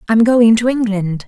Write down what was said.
I'm going to England.